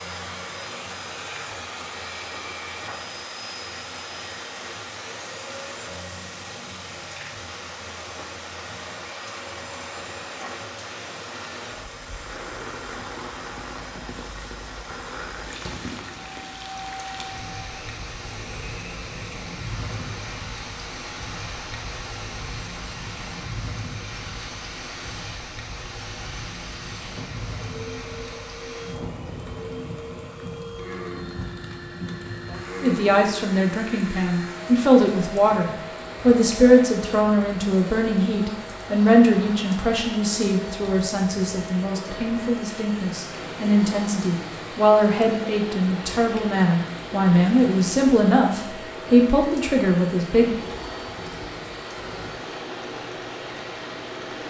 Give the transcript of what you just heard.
The ice from their drinking pan and filled it with water, where the spirits had thrown her into a burning heat and rendered each impression received through her senses of the most painful distinctness and intensity, while her head ached in a terrible manner. "Why, ma'am, it was simple enough. He pulled the trigger with his big